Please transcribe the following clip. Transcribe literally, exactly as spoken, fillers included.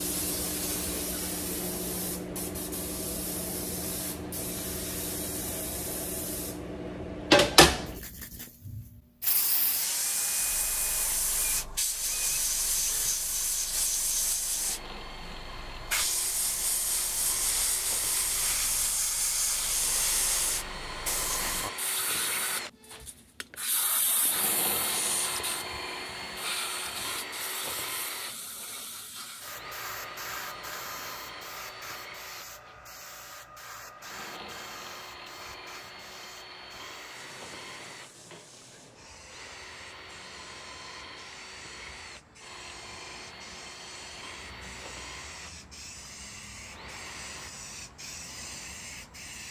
(no speech)